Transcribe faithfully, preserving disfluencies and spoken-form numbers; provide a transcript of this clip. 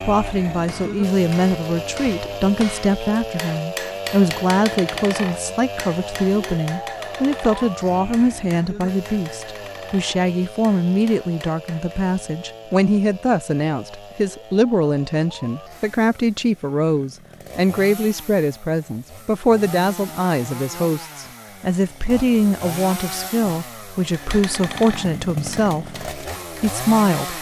Profiting by so easily a method of retreat, Duncan stepped after him, and was gladly closing with slight cover to the opening, when he felt a draw from his hand by the beast, whose shaggy form immediately darkened the passage. When he had thus announced his liberal intention, the crafty chief arose, and gravely spread his presence before the dazzled eyes of his hosts, as if pitying a want of skill which had proved so fortunate to himself. He smiled,